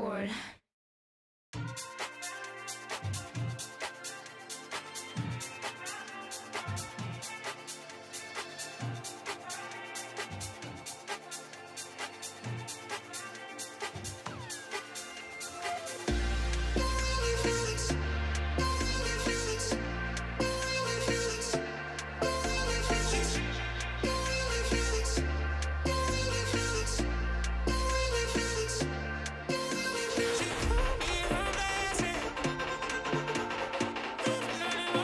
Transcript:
board.